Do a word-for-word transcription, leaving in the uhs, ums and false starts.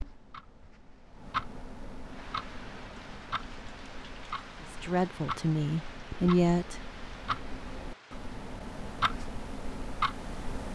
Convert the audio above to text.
It's dreadful to me, and yet